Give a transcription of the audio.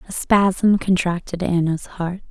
A spasm contracted Anna's heart.